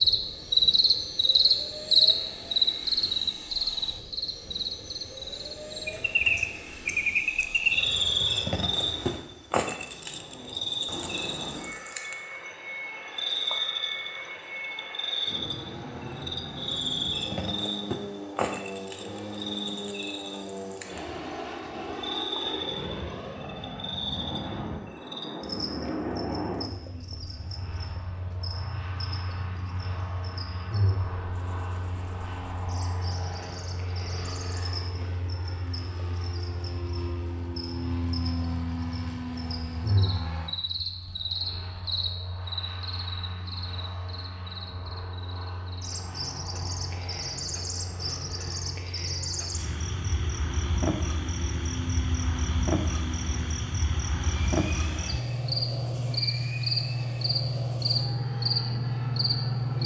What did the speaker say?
(no speech)